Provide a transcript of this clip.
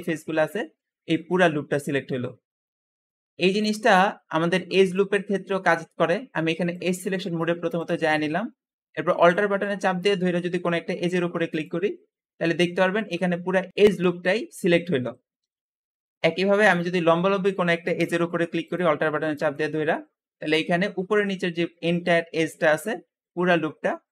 ফেজগুলো আছে এই পুরো লুপটা সিলেক্ট হলো। এই জিনিসটা আমাদের এজ লুপের ক্ষেত্রেও কাজ করে। আমি এখানে এজ সিলেকশন মোডে প্রথমত যায় নিলাম, এরপর অল্টার বাটনে চাপ দিয়ে ধরে যদি কোনো একটা এজের উপরে ক্লিক করি তাহলে দেখতে পারবেন এখানে পুরো এজ লুপটাই সিলেক্ট হইলো। একইভাবে আমি যদি লম্বালম্বি কোনো একটা এজের উপরে ক্লিক করি অল্টার বাটনে চাপ দিয়ে ধরে, তাহলে এখানে উপরে নিচের যে এন্টায়ার এজটা আছে পুরো লুপটা